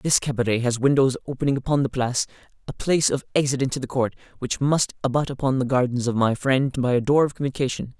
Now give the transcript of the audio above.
This cabaret has windows opening upon the place, a place of exit into the court, which must abut upon the gardens of my friend by a door of communication.